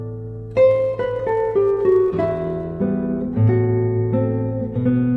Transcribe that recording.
(no speech)